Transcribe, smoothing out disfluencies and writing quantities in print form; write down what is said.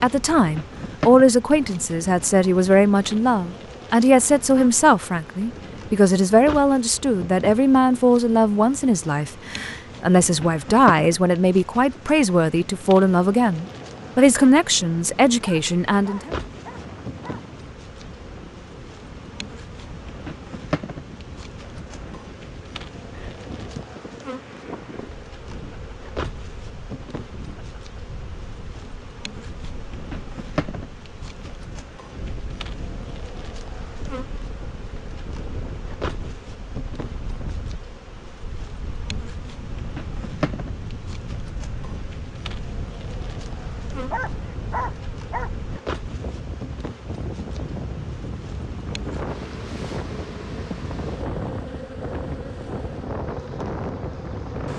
At the time, all his acquaintances had said he was very much in love, and he had said so himself, frankly, because it is very well understood that every man falls in love once in his life, unless his wife dies, when it may be quite praiseworthy to fall in love again. But his connections, education, and intelligence...